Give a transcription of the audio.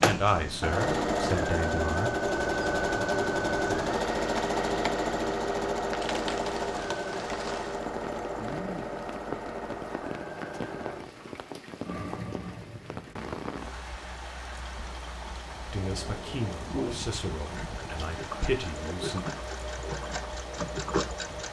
"And I, sir," said Danglars. Deus facino, Cicero, and I pity you,